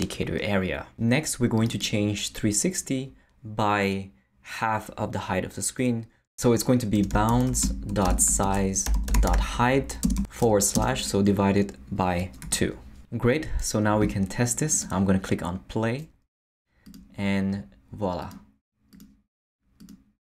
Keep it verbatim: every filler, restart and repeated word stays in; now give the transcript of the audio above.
indicator area. Next, we're going to change three sixty by half of the height of the screen. So it's going to be bounds.size.height forward slash, so divided by two. Great, so now we can test this. I'm going to click on play and voila.